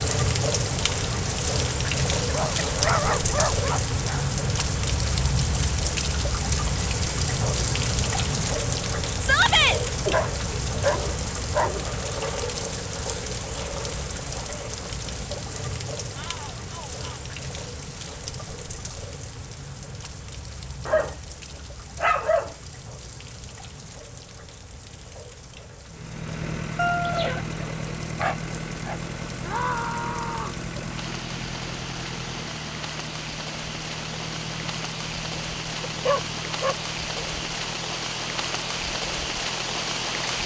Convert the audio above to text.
(no speech)